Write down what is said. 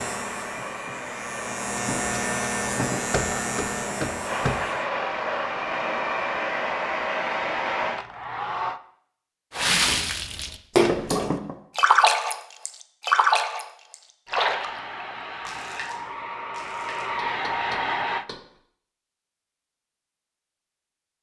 (no speech)